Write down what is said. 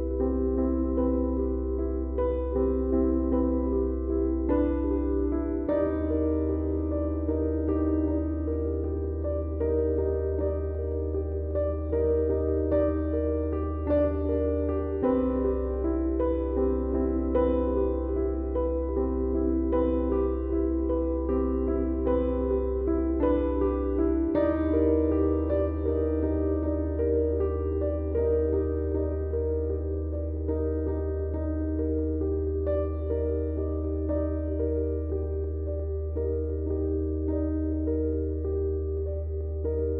(no speech)